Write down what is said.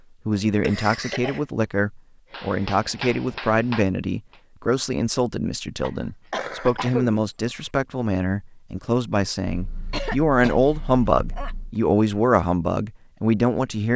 who was either intoxicated with liquor or intoxicated with pride and vanity, grossly insulted Mr. Tilden, spoke to him in the most disrespectful manner, and closed by saying, "You are an old humbug. You always were a humbug, and we don't want to hear